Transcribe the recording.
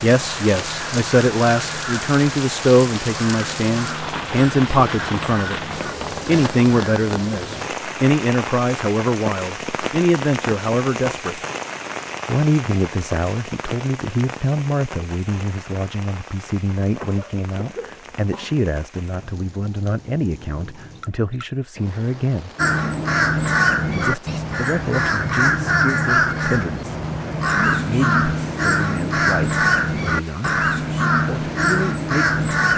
Yes, I said at last, returning to the stove and taking my stand, hands in pockets in front of it. Anything were better than this. Any enterprise, however wild. Any adventure, however desperate. One evening at this hour, he told me that he had found Martha waiting near his lodging on the preceding night when he came out, and that she had asked him not to leave London on any account until he should have seen her again. Just the recollection of Jane's dear tenderness, his neediness for the man's life, may not, or even make